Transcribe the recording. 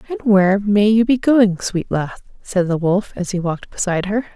"And where may you be going, Sweetlass?" said the wolf as he walked beside her.